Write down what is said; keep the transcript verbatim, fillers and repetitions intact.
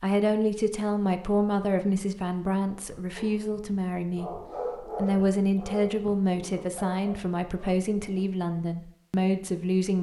I had only to tell my poor mother of Missus Van Brandt's refusal to marry me, and there was an intelligible motive assigned for my proposing to leave London. Modes of losing